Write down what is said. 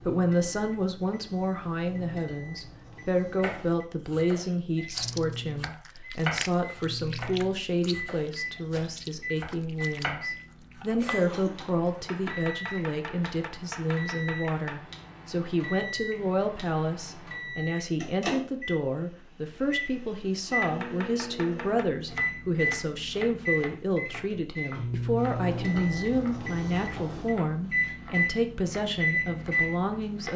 But when the sun was once more high in the heavens, Ferko felt the blazing heat scorch him, and sought for some cool, shady place to rest his aching limbs. Then Ferko crawled to the edge of the lake and dipped his limbs in the water. So he went to the royal palace, and as he entered the door, the first people he saw were his 2 brothers, who had so shamefully ill-treated him. Before I can resume my natural form and take possession of the belongings